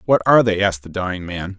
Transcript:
"What are they?" asked the dying man.